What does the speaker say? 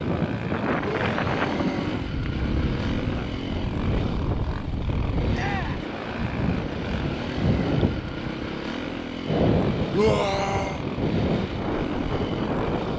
(no speech)